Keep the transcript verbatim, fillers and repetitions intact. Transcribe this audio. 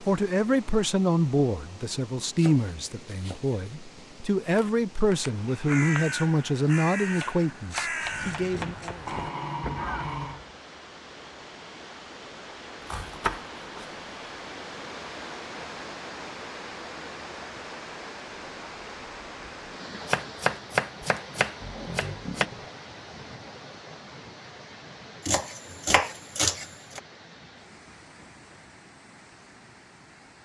For to every person on board the several steamers that they employed, to every person with whom he had so much as a nodding acquaintance, he gave an order.